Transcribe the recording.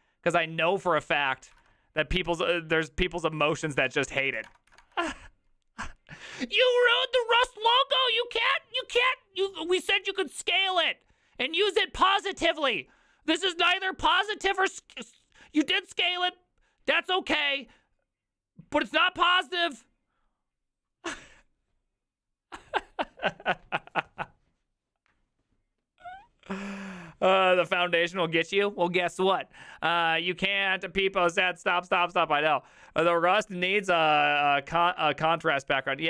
because I know for a fact that there's people's emotions that just hate it. You ruined the Rust logo. You can't. We said you could scale it and use it positively. This is neither positive or you did scale it. That's okay, but it's not positive. The foundation will get you. Well, guess what? You can't. Peepo said, stop. I know. The Rust needs a contrast background. Yeah.